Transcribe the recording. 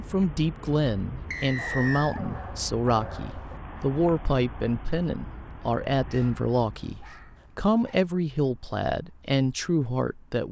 from deep glen and from mountain so rocky. The warpipe and pennon are at Inverlochy. Come every hill plaid and true heart that